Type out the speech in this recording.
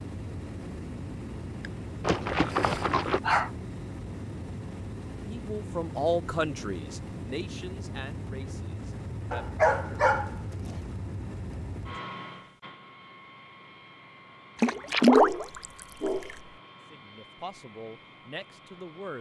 People from all countries, nations, and races have... if possible, next to the word